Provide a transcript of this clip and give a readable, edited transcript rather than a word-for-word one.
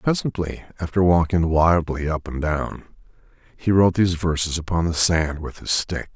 Presently, after walking wildly up and down, he wrote these verses upon the sand with his stick.